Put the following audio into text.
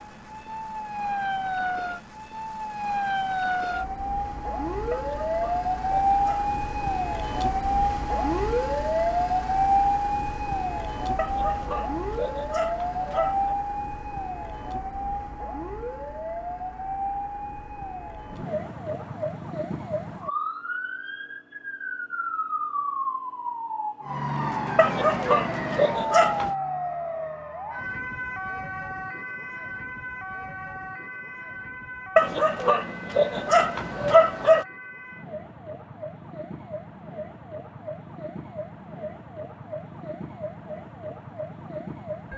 (no speech)